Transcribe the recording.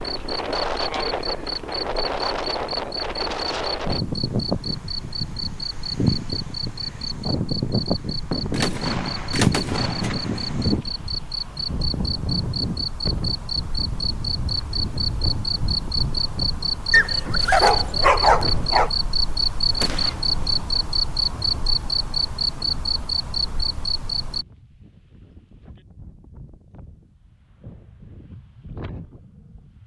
(no speech)